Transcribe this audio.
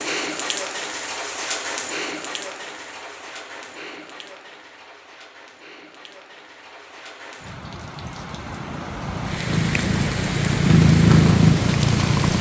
(no speech)